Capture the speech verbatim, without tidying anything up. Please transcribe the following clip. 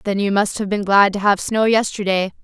Then you must have been glad to have snow yesterday.